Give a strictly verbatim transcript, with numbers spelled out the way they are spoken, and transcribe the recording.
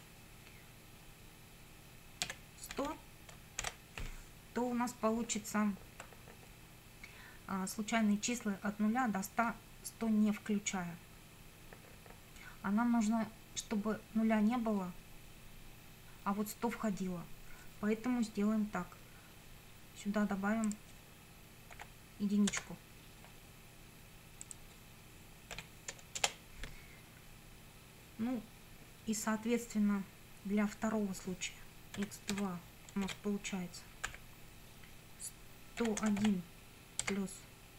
сто, то у нас получится случайные числа от нуля до ста, сто не включая. А нам нужно, чтобы нуля не было, а вот сто входило. Поэтому сделаем так. Сюда добавим единичку. Ну и соответственно для второго случая икс два у нас получается сто один плюс